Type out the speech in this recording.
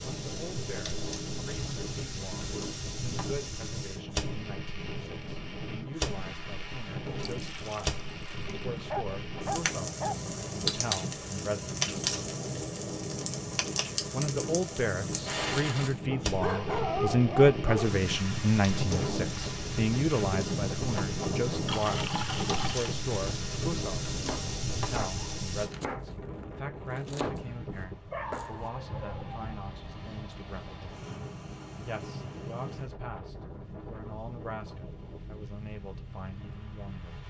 On the Old Barren, a 19th log in good preservation in 1906, being utilized by owner Joseph Wilde for a store, post office, hotel, and residence. One of the old barracks, 300 feet long, was in good preservation in 1906, being utilized by the owner Joseph Wilde for a store, post office, hotel, and residence. The fact gradually became apparent that the loss of that fine ox was almost irreparable. Yes, the ox has passed, where in all Nebraska I was unable to find even one.